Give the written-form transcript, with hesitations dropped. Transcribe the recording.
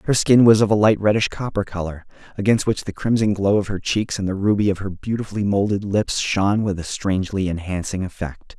Her skin was of a light reddish copper color, against which the crimson glow of her cheeks and the ruby of her beautifully molded lips shone with a strangely enhancing effect.